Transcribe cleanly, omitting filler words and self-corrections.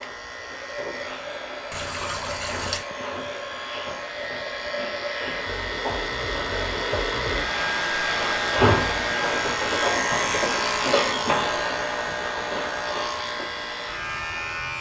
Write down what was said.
(no speech)